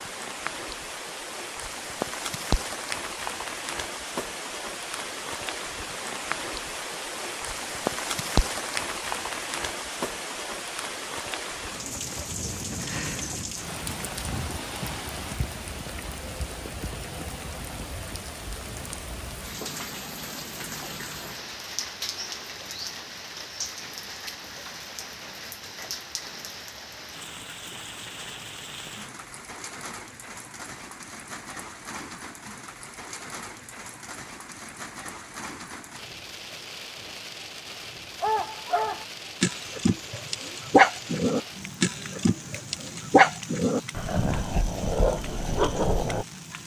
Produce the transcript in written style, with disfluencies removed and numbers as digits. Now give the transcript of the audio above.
(no speech)